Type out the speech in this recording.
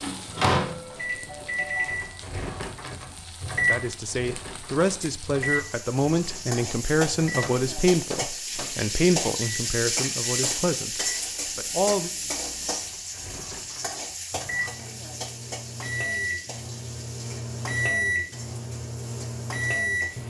That is to say, the rest is pleasure at the moment and in comparison of what is painful, and painful in comparison of what is pleasant. But all...